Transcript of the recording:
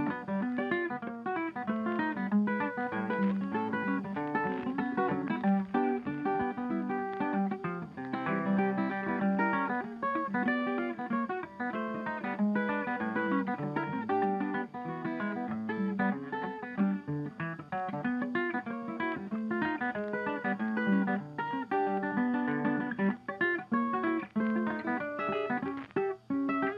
(no speech)